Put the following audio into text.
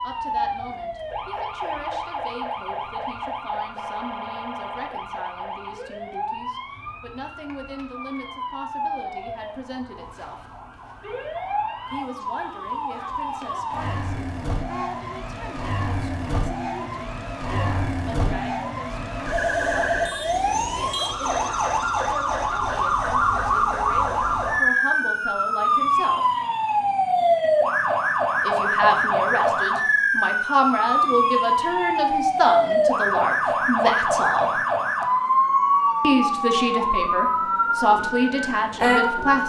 Up to that moment, he had cherished a vague hope that he should find some means of reconciling these two duties, but nothing within the limits of possibility had presented itself. He was wondering if Princess Fantasy had an attendant of surprising beauty, a dragon for a humble fellow like himself. If you have me arrested, my comrade will give a turn of his thumb to the lark, that's all. He seized the sheet of paper, softly detached a bit of plastic.